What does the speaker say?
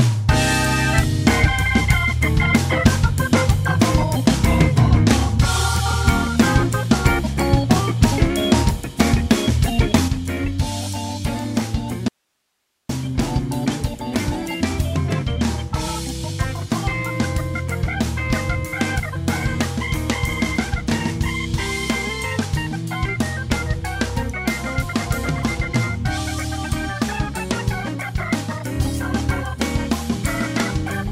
(no speech)